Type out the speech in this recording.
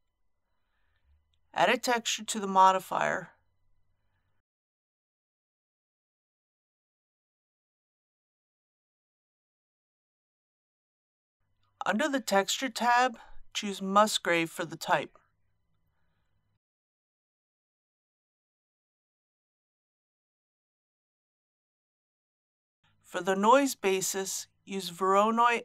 Add a texture to the modifier. Under the Texture tab, choose Musgrave for the type. For the noise basis, use Voronoi